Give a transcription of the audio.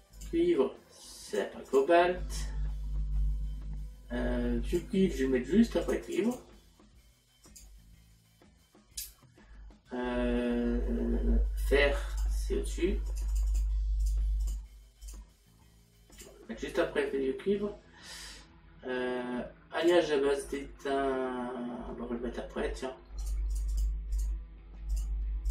Cuivre, c'est après cobalt. Du cuivre, je vais mettre juste après cuivre. Fer, c'est au-dessus. Je vais mettre juste après le cuivre. Alliage à base d'étain, on va le mettre après, tiens.